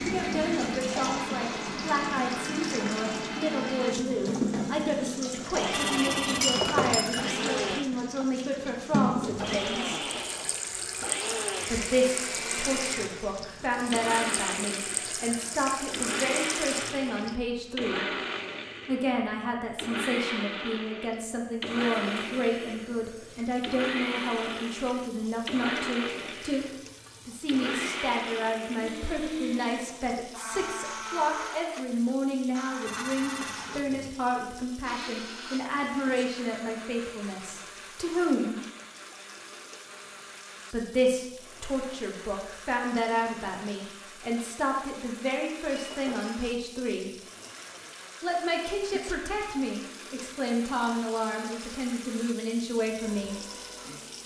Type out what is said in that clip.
真有个 songs like Black Eyed Susan or Little Boy Blue. I go to sleep quick because it makes me feel tired because sleeping was only good for frogs and things. But this portrait book found that out about me and stopped at the very first thing on page 3. Again, I had that sensation of being against something warm and great and good, and I don't know how I controlled it enough not to see me stagger out of my perfectly nice bed at 6 o'clock every morning now would ring to the sternest heart with compassion and admiration at my faithfulness. To whom? But this torture book found that out about me and stopped at the very first thing on page 3. "Let my kinship protect me," exclaimed Tom in alarm as he pretended to move an inch away from me.